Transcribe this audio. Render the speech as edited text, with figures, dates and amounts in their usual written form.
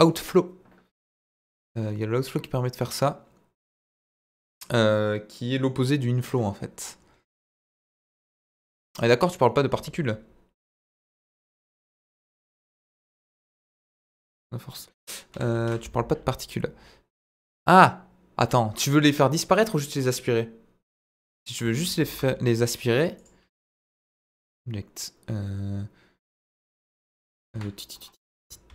Outflow. Il y a le outflow qui permet de faire ça. Qui est l'opposé du inflow en fait. Ah d'accord, tu parles pas de particules. Force. Tu parles pas de particules. Ah, attends, tu veux les faire disparaître ou juste les aspirer? Si tu veux juste les aspirer.